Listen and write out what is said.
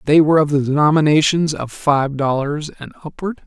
They were of the denominations of $5 and upward.